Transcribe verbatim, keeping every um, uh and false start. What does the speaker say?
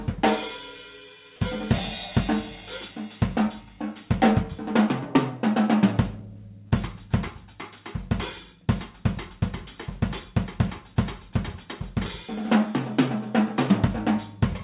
(no speech)